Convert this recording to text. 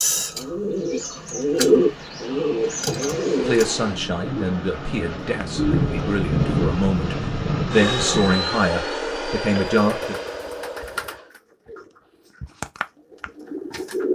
Clear sunshine and appeared dazzlingly brilliant for a moment, then, soaring higher, became a dark